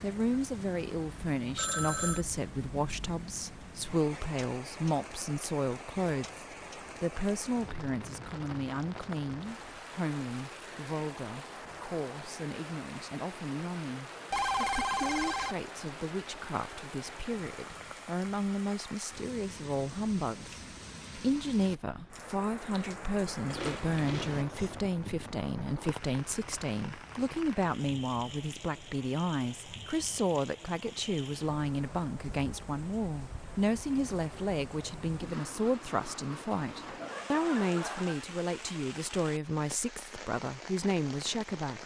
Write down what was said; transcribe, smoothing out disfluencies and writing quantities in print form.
Their rooms are very ill-furnished and often beset with washtubs, swill pails, mops and soiled clothes. Their personal appearance is commonly unclean, homely, vulgar, coarse and ignorant, and often yawning. The peculiar traits of the witchcraft of this period are among the most mysterious of all humbugs. In Geneva, 500 persons were burned during 1515 and 1516. Looking about meanwhile with his black beady eyes, Chris saw that Claggett Chew was lying in a bunk against one wall, nursing his left leg, which had been given a sword thrust in the fight. Now remains for me to relate to you the story of my sixth brother, whose name was Schacabac.